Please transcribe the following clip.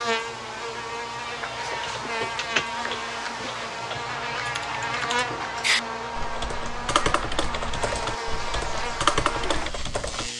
(no speech)